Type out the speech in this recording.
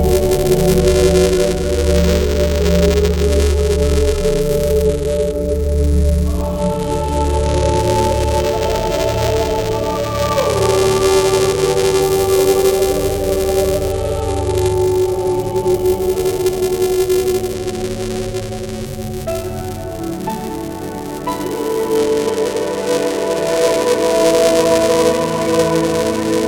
(no speech)